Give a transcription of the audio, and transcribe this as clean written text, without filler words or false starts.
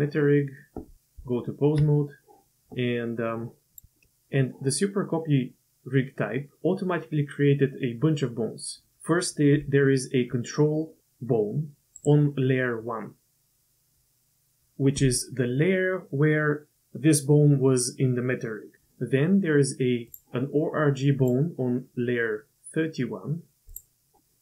rig, go to pose mode, and the super copy rig type automatically created a bunch of bones. First, there is a control bone on layer 1, which is the layer where this bone was in the meta rig. Then there is an ORG bone on layer 31,